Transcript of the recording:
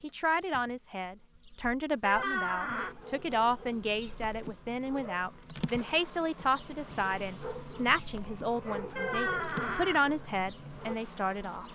He tried it on his head, turned it about and about, took it off and gazed at it within and without, then hastily tossed it aside and, snatching his old one from David, put it on his head, and they started off.